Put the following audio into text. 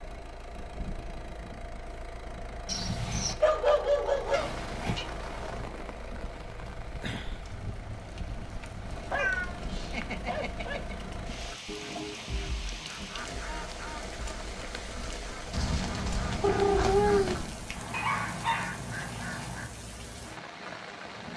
(no speech)